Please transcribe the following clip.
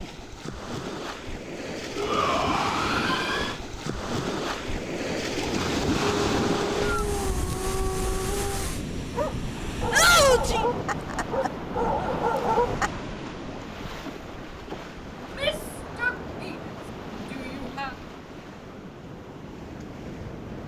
(no speech)